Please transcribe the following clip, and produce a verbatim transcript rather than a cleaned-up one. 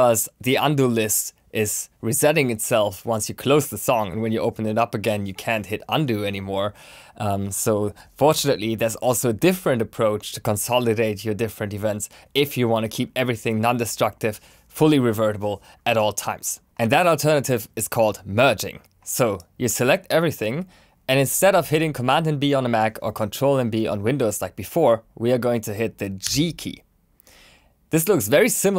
because the undo list is resetting itself once you close the song, and when you open it up again you can't hit undo anymore. Um, so fortunately there's also a different approach to consolidate your different events if you want to keep everything non-destructive, fully revertible at all times. And that alternative is called merging. So you select everything, and instead of hitting Command and B on a Mac or Control and B on Windows like before, we are going to hit the G key. This looks very similar